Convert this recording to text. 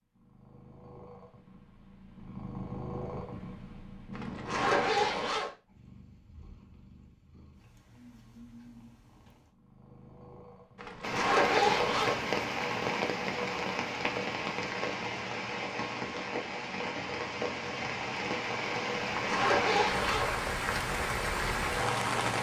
(no speech)